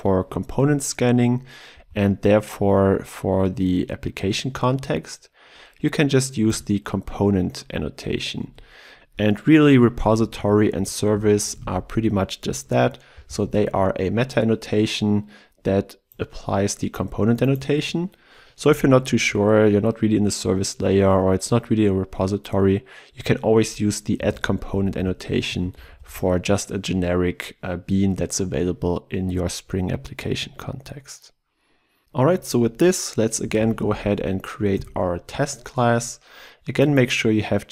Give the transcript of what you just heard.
for component scanning, and therefore for the application context, you can just use the component annotation. And really, repository and service are pretty much just that. So they are a meta annotation that applies the component annotation. So if you're not too sure, you're not really in the service layer, or it's not really a repository, you can always use the add component annotation for just a generic bean that's available in your Spring application context. All right, so with this, let's again go ahead and create our test class. Again, make sure you have